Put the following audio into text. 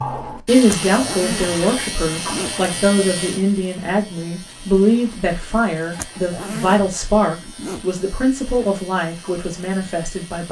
It is doubtful if their worshippers, like those of the Indian Agni, believed that fire, the vital spark, was the principle of life which was manifested by